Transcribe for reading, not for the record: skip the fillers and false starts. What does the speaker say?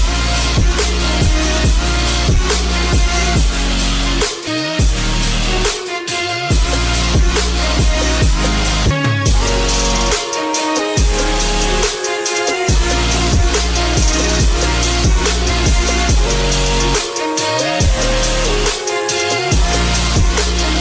(no speech)